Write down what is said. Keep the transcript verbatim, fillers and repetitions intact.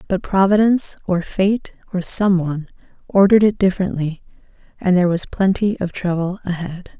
But Providence, or fate, or someone ordered it differently, and there was plenty of trouble ahead.